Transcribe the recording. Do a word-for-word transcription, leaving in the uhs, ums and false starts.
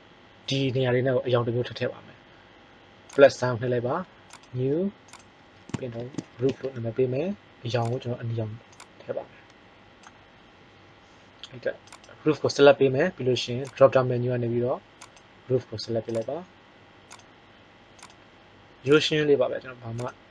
ဒီနေရာလေးနဲ့ကိုအယောင်တစ်မျိုးထပ်ထည့်ပါမယ် plus sign ထည့်လိုက်ပါ new ပြီးတော့ group လို့နာမည်ပေးမယ်အယောင်ကိုကျွန်တော်အနီရောင်ထည့်ပါမယ်အဲ့ဒါ group ကို select ပေးမယ်ပြီးလို့ရှိရင် drop down menu ကနေပြီးတော့ group ကို select ပေးလိုက်ပါ ရိုးရှင်းလေးပါပဲကျွန်တော်ဘာမှ